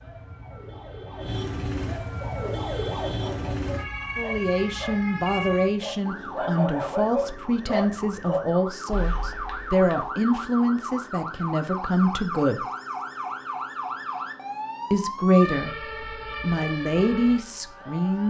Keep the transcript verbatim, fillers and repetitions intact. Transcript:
Spoliation, botheration, under false pretenses of all sorts, there are influences that can never come to good. Is greater. My lady screams